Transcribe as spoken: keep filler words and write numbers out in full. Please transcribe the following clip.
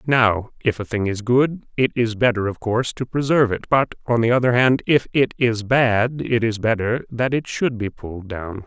Now, if a thing is good, it is better, of course, to preserve it, but, on the other hand, if it is bad, it is better that it should be pulled down.